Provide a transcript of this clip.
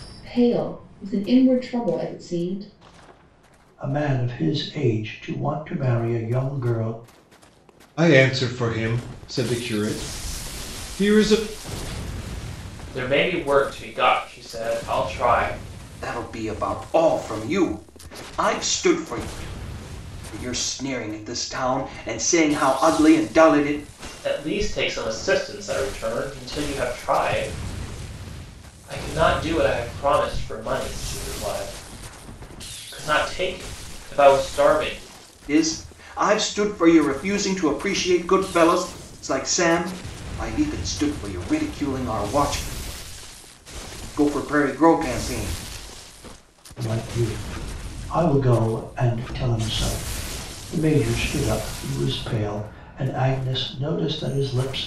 Pale, with an inward trouble as it seemed. A man of his age to want to marry a young girl. I answer for him, said the curate. Here is a... There may be work to be got, she said. I'll try. That'll be about all from you. I've stood for you. You're sneering at this town and saying how ugly and dull it is. At least take some assistance, I returned, until you have tried. I cannot do what I have promised for money, she replied. Could not take it if I was starving. I've stood for your refusing to appreciate good fellows. It's like Sam. I've even stood for your ridiculing our watchmen. Go for Prairie Grove campaign. Like you. I will go and tell him so. The Major stood up. He was pale, and Agnes noticed that his lips